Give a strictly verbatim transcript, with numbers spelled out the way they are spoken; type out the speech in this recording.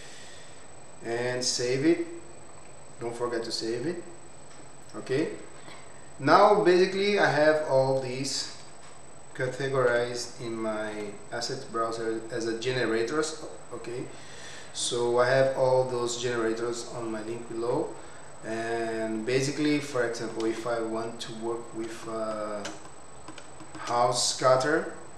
and save it. Don't forget to save it. Okay, now basically I have all these categorized in my asset browser as a generators. Okay, so I have all those generators on my link below, and basically, for example, if I want to work with uh, house scatter,